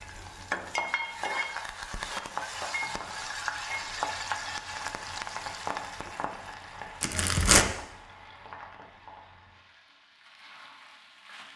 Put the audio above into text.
(no speech)